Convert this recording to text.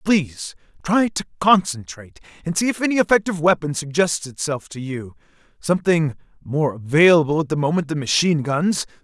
Please, try to concentrate and see if any effective weapon suggests itself to you. Something more available at the moment than machine guns,